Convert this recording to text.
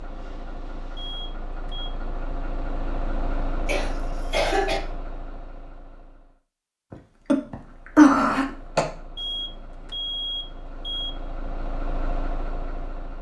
(no speech)